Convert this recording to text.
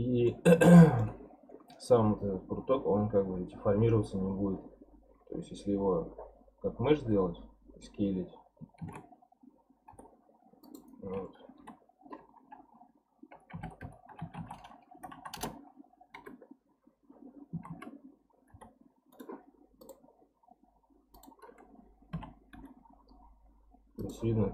И сам пруток, он как бы деформироваться не будет. То есть если его как меш сделать, скейлить, вот. То есть видно,